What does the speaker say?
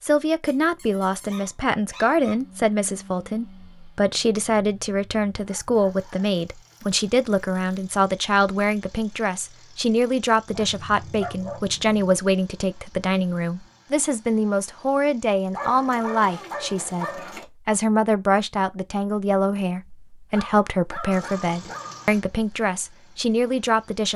"Sylvia could not be lost in Miss Patten's garden," said Mrs. Fulton, but she decided to return to the school with the maid. When she did look around and saw the child wearing the pink dress, she nearly dropped the dish of hot bacon, which Jenny was waiting to take to the dining room. "This has been the most horrid day in all my life," she said, as her mother brushed out the tangled yellow hair and helped her prepare for bed. Wearing the pink dress, she nearly dropped the dish